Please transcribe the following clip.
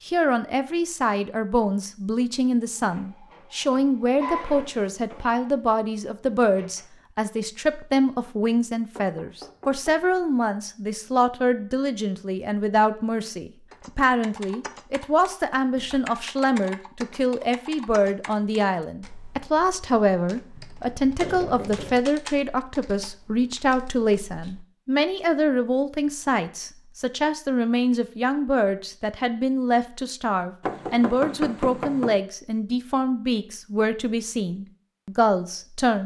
Here on every side are bones bleaching in the sun, showing where the poachers had piled the bodies of the birds as they stripped them of wings and feathers. For several months they slaughtered diligently and without mercy. Apparently, it was the ambition of Schlemmer to kill every bird on the island. At last, however, a tentacle of the feather trade octopus reached out to Laysan. Many other revolting sights, such as the remains of young birds that had been left to starve, and birds with broken legs and deformed beaks, were to be seen. Gulls, terns,